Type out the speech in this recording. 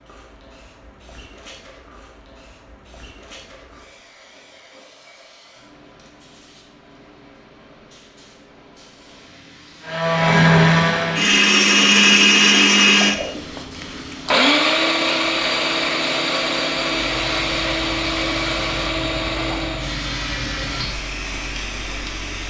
(no speech)